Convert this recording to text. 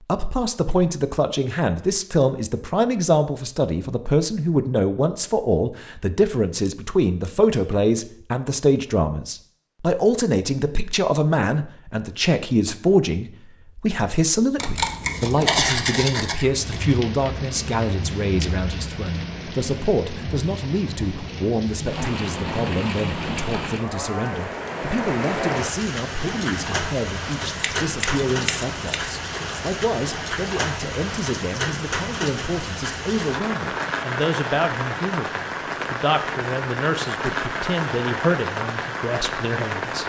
Up past the point of the clutching hand, this film is the prime example for study for the person who would know once for all the differences between the photoplays and the stage dramas. By alternating the picture of a man and the cheque he is forging, we have his soliloquy. The light that is beginning to pierce the feudal darkness gathered its rays around his throne. The support does not need to warn the spectators of the problem, then talk them into surrender. The people left in the scene are pygmies compared with each disappearing set-box. Likewise, when the actor enters again, his mechanical importance is overwhelming. And those about him humored him. The doctor and the nurses would pretend that he hurt him when he grasped their hands.